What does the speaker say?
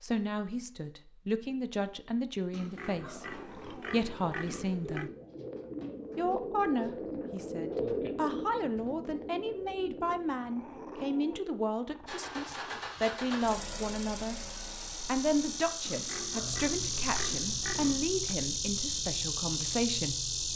So now he stood, looking the judge and the jury in the face, yet hardly seeing them. "Your Honour," he said, "a higher law than any made by man came into the world at Christmas, that we loved one another." And then the Duchess had striven to catch him and lead him into special conversation.